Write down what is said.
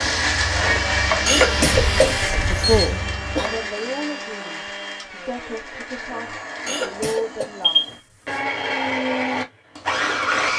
And in the real duty, get it to the top, the Lord and love.